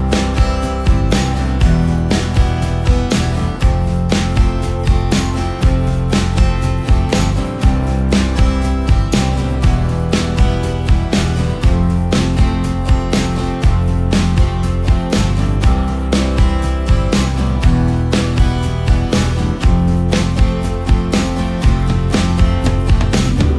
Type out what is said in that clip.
(no speech)